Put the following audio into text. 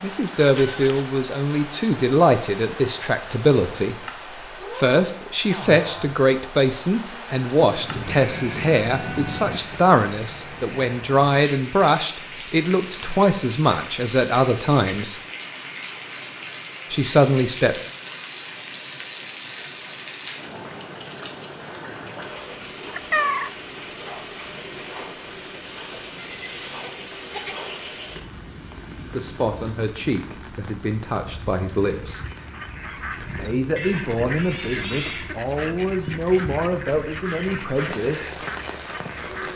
Mrs. Durbeyfield was only too delighted at this tractability. First, she fetched a great basin and washed Tess's hair with such thoroughness that when dried and brushed, it looked twice as much as at other times. She suddenly stepped. The spot on her cheek that had been touched by his lips. They that be born in a business always know more about it than any prentice.